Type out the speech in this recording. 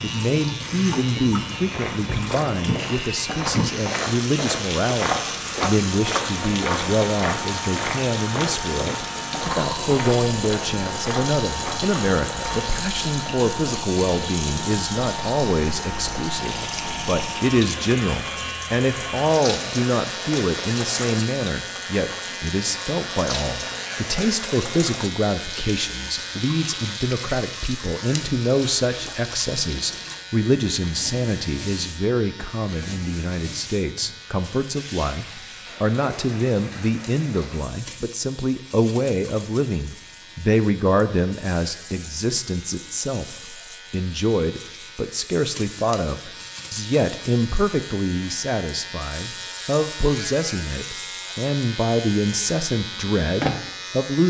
It may even be frequently combined with a species of religious morality. Men wish to be as well off as they can in this world without foregoing their chance of another. In America, the passion for physical well-being is not always exclusive, but it is general. And if all do not feel it in the same manner, yet it is felt by all. The taste for physical gratifications leads a democratic people into no such excesses. Religious insanity is very common in the United States. Comforts of life are not to them the end of life, but simply a way of living. They regard them as existence itself, enjoyed but scarcely thought of, yet imperfectly satisfied of possessing it, and by the incessant dread of losing